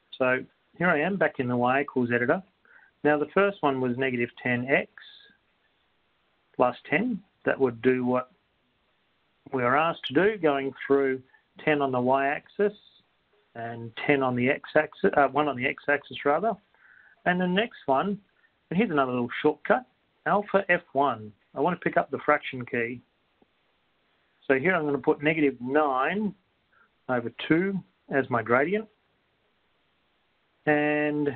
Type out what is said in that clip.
So here I am back in the y-equals editor. Now the first one was negative 10x plus 10. That would do what we were asked to do, going through 10 on the y-axis and 10 on the x-axis, 1 on the x-axis rather. And the next one, and here's another little shortcut, alpha F1. I want to pick up the fraction key. So here I'm going to put negative 9 over 2 as my gradient. And